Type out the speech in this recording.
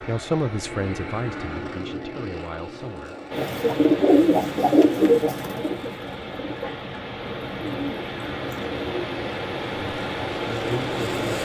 Now some of his friends advised him that he should tarry a while somewhere.